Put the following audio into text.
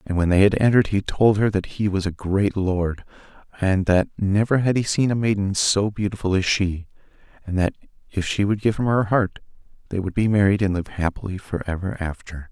And when they had entered, he told her that he was a great lord, and that never had he seen a maiden so beautiful as she, and that if she would give him her heart, they would be married and live happily forever after.